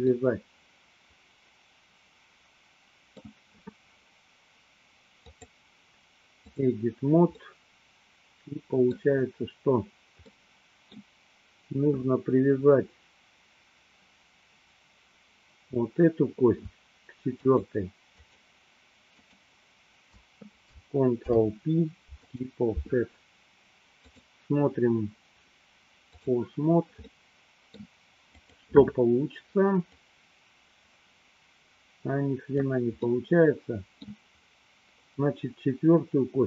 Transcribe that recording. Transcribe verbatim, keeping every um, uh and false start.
Vai. Edit мод. И получается, что нужно привязать вот эту кость к четвертой. контрол-P, Triple Set. Смотрим Force Mode, что получится. А ни хрена не получается. Значит, четвертую кость